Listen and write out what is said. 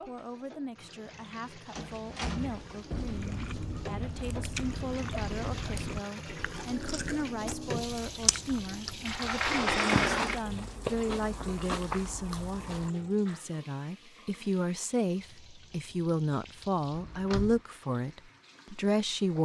Pour over the mixture a ½ cupful of milk or cream. Add a tablespoonful of butter or Crisco and cook in a rice boiler or steamer until the peas are nicely done. Very likely there will be some water in the room, said I. If you are safe, if you will not fall, I will look for it. Dress she wore.